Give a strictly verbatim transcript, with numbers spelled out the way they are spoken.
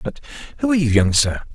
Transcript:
But who are you, young sir?